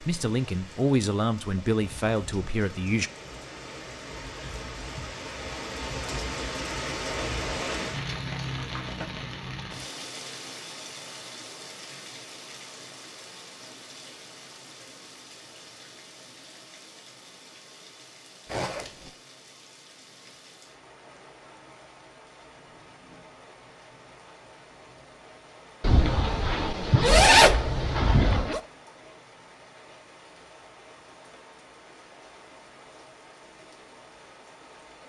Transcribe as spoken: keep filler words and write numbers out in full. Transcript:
Mister Lincoln, always alarmed when Billy failed to appear at the usual.